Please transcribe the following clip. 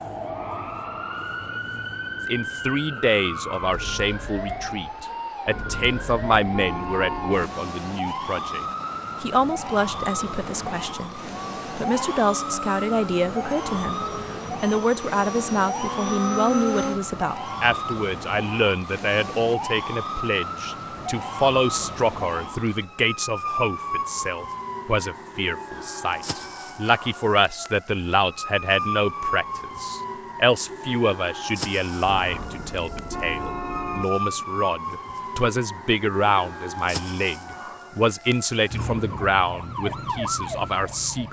In 3 days of our shameful retreat, 1/10 of my men were at work on the new project. He almost blushed as he put this question, but Mr. Bell's scouted idea occurred to him, and the words were out of his mouth before he well knew what he was about. Afterwards, I learned that they had all taken a pledge to follow Strokar through the gates of Hof itself. Was a fearful sight. Lucky for us that the louts had had no practice, else few of us should be alive to tell the tale. Enormous rod, 'twas as big around as my leg, was insulated from the ground with pieces of our secret